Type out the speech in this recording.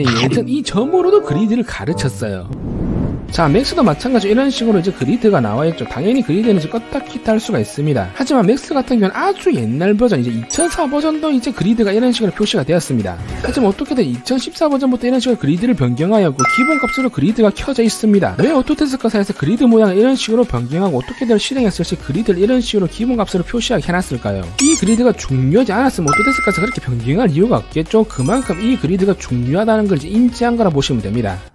예전 이 점으로도 그리드를 가르쳤어요. 자, 맥스도 마찬가지로 이런 식으로 이제 그리드가 나와있죠. 당연히 그리드는 이제 껐다 켰다 할 수가 있습니다. 하지만 맥스 같은 경우는 아주 옛날 버전, 이제 2004 버전도 이제 그리드가 이런 식으로 표시가 되었습니다. 하지만 어떻게든 2014 버전부터 이런 식으로 그리드를 변경하였고 기본 값으로 그리드가 켜져 있습니다. 왜 오토데스크사에서 그리드 모양을 이런 식으로 변경하고 어떻게든 실행했을 시 그리드를 이런 식으로 기본 값으로 표시하게 해놨을까요? 이 그리드가 중요하지 않았으면 오토데스크에서 그렇게 변경할 이유가 없겠죠. 그만큼 이 그리드가 중요하다는 걸 이제 인지한 거라 보시면 됩니다.